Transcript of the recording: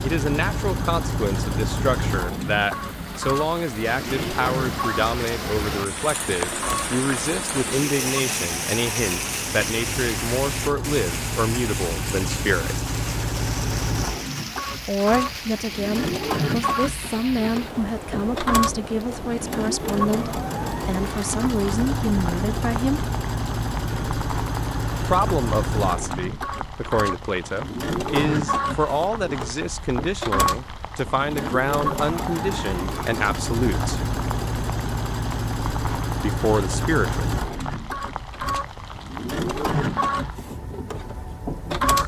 It is a natural consequence of this structure that, so long as the active powers predominate over the reflective, we resist with indignation any hint that nature is more short-lived or mutable than spirit. Or, yet again, was this some man who had come upon Mr. Gilverthwaite's correspondent, and for some reason been murdered by him? The problem of philosophy, according to Plato, is, for all that exists conditionally, to find a ground unconditioned and absolute before the spiritual.